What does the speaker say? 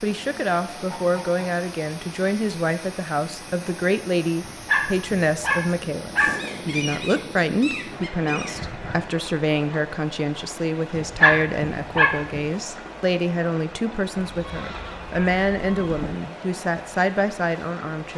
But he shook it off before going out again to join his wife at the house of the great lady, patroness of Michaelis. "You do not look frightened," he pronounced, after surveying her conscientiously with his tired and equable gaze. The lady had only 2 persons with her, a man and a woman, who sat side by side on armchairs.